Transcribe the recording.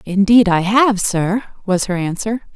"Indeed I have, sir," was her answer.